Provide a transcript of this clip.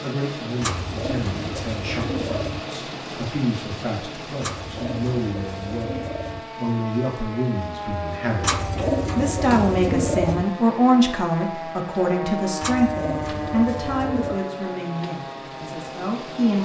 I don't know the 10 shuttlefiles. I feel for fat only the upper wings being harrowed. This dye will make a salmon or orange color according to the strength of it and the time the goods remain in. It says,